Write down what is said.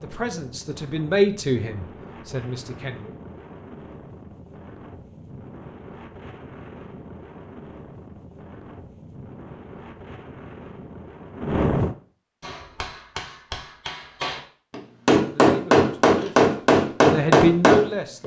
"The presents that have been made to him," said Mr. Kenwick. The neighbourhood was terrific, and there had been no less